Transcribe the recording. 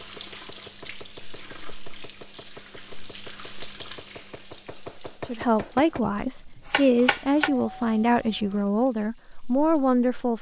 Should help likewise is, as you will find out as you grow older, more wonderful